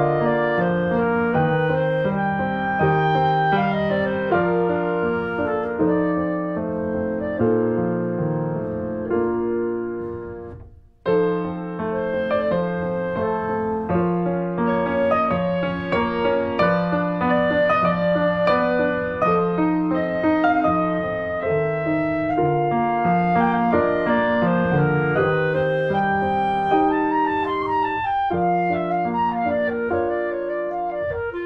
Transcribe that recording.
(no speech)